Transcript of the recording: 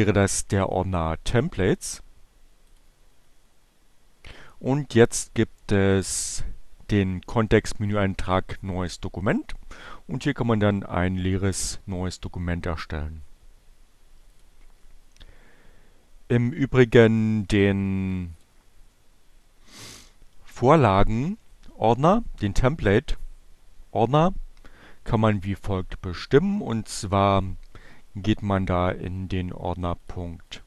wäre das der Ordner Templates. Und jetzt gibt es den Kontextmenüeintrag Neues Dokument. Und hier kann man dann ein leeres neues Dokument erstellen. Im Übrigen den Vorlagen-Ordner, den Template-Ordner, kann man wie folgt bestimmen. Und zwar geht man da in den Ordnerpunkt